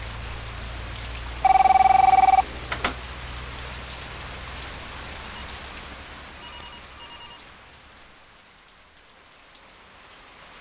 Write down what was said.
(no speech)